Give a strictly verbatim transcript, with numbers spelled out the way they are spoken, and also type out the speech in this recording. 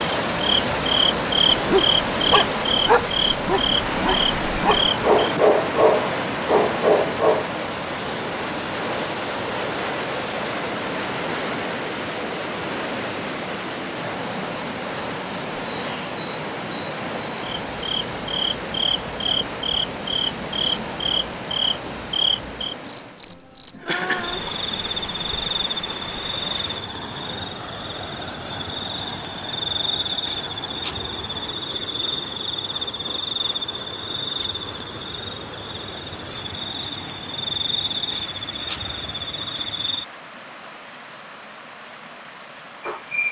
(no speech)